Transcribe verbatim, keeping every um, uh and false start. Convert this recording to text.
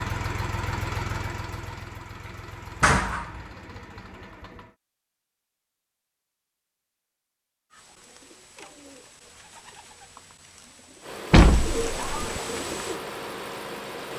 (no speech)